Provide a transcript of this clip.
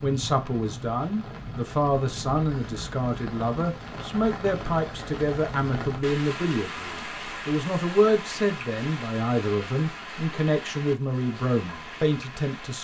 When supper was done, the father, son and the discarded lover smoked their pipes together amicably in the billiard room. There was not a word said then by either of them in connection with Marie Bromar. Faint attempt to